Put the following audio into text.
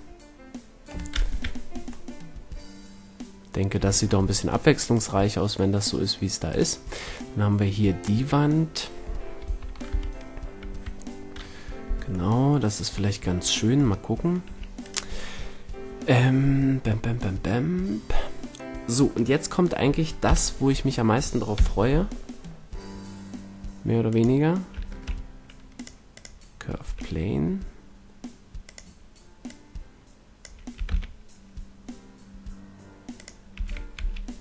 Ich denke, das sieht doch ein bisschen abwechslungsreich aus, wenn das so ist, wie es da ist. Dann haben wir hier die Wand. Genau, das ist vielleicht ganz schön. Mal gucken. So, und jetzt kommt eigentlich das, wo ich mich am meisten drauf freue. Mehr oder weniger. Curve Plane.